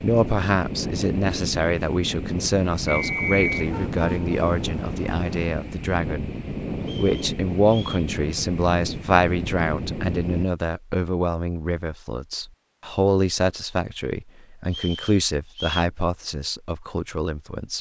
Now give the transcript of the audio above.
Nor perhaps is it necessary that we should concern ourselves greatly regarding the origin of the idea of the dragon, which in one country symbolized fiery drought and in another overwhelming river floods. Wholly satisfactory and conclusive the hypothesis of cultural influence.